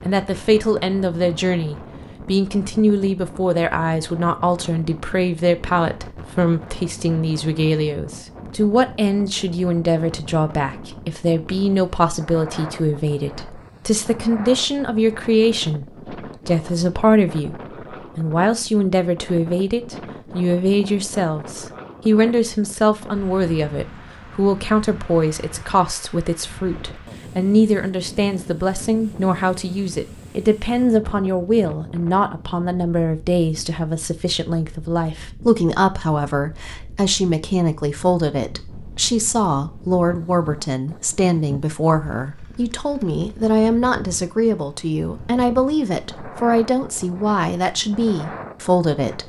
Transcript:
and that the fatal end of their journey, being continually before their eyes, would not alter and deprave their palate from tasting these regalios. To what end should you endeavour to draw back, if there be no possibility to evade it? 'Tis the condition of your creation. Death is a part of you, and whilst you endeavour to evade it, you evade yourselves. He renders himself unworthy of it, who will counterpoise its costs with its fruit, and neither understands the blessing nor how to use it. It depends upon your will, and not upon the number of days to have a sufficient length of life. Looking up, however, as she mechanically folded it, she saw Lord Warburton standing before her. You told me that I am not disagreeable to you, and I believe it, for I don't see why that should be. Folded it,